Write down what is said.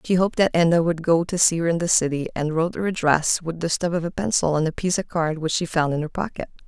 He hoped that Enda would go to see her in the city and wrote her address with the stub of a pencil on a piece of card which she found in her pocket.